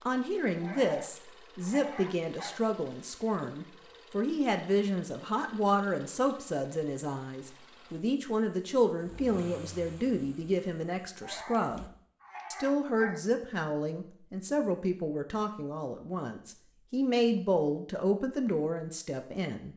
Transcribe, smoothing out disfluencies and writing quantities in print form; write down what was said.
On hearing this, Zip began to struggle and squirm, for he had visions of hot water and soapsuds in his eyes, with each one of the children feeling it was their duty to give him an extra scrub. Still heard Zip howling, and several people were talking all at once. He made bold to open the door and step in.